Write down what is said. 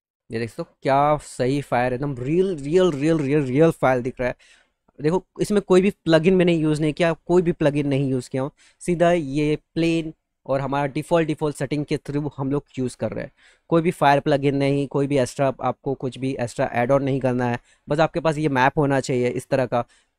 ये देख सकते हो क्या सही फायर, एकदम real real real real real fire दिख रहा है। देखो इसमें कोई भी प्लगइन मैंने यूज़ नहीं किया, कोई भी प्लगइन नहीं यूज़ किया हूँ, सीधा ये प्लेन और हमारा डिफ़ॉल्ट सेटिंग के थ्रू हम लोग यूज़ कर रहे हैं। कोई भी फायर प्लगइन नहीं, कोई भी एक्स्ट्रा आपको कुछ भी एक्स्ट्रा ऐड ऑन नहीं करना है। बस आपके पास ये मैप होना चाहिए इस तरह का,